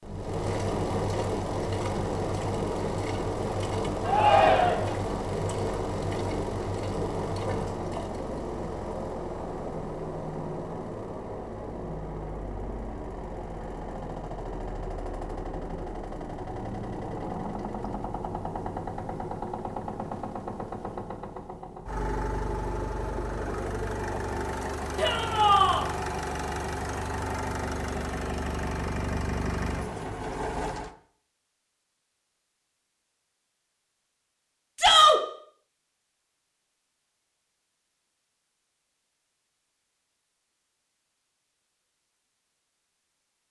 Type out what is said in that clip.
(no speech)